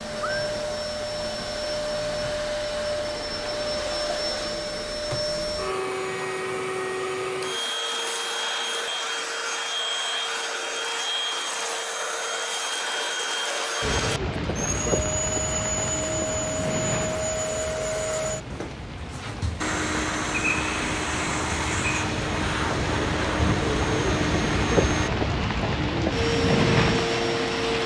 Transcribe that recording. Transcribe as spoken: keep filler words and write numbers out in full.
(no speech)